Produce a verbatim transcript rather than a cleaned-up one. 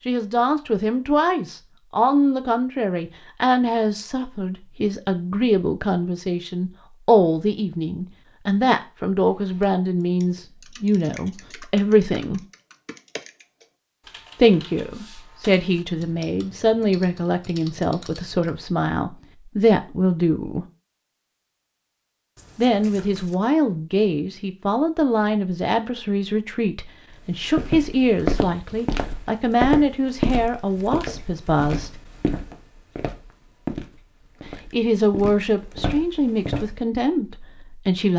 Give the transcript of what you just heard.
She has danced with him twice, on the contrary, and has suffered his agreeable conversation all the evening; and that from Dorcas Brandon means, you know, everything.' 'Thank you,' said he to the maid, suddenly recollecting himself with a sort of smile, 'that will do.' Then, with his wild gaze, he followed the line of his adversary's retreat, and shook his ears slightly, like a man at whose hair a wasp has buzzed. It is a worship strangely mixed with contempt, and she